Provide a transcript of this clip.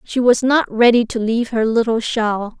She was not ready to leave her little shell.